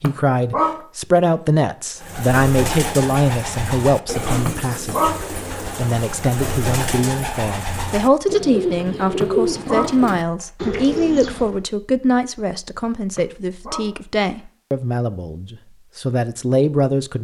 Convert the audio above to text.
He cried, "Spread out the nets, that I may take the lioness and her whelps upon the passage," and then extended his own glittering claw. They halted at evening after a course of 30 miles, and eagerly looked forward to a good night's rest to compensate for the fatigue of day. Of Malebolge, so that its lay brothers could